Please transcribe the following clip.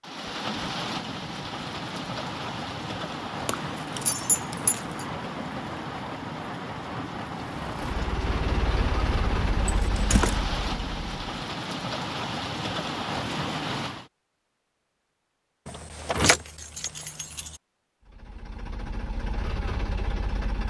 (no speech)